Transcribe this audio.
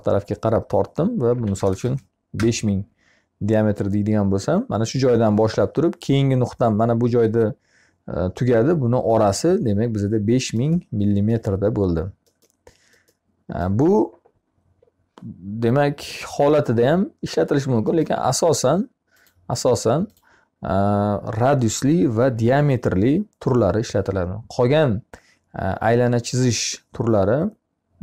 tarafga qarab tortdim va misol uchun 5000 diametr deydigan bo'lsam, mana shu joydan boshlab turib, keyingi nuqtam mana bu joyda tugadi. Buni orasi, demak, bizda 5000 mm da bo'ldi. Bu demak, holatida ham ishlatilishi mumkin, lekin asosan radiusli va diametrli turlari ishlatiladi. Qolgan aylana chizish turlari